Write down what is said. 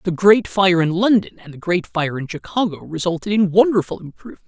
The Great Fire in London and the Great Fire in Chicago resulted in wonderful improvements.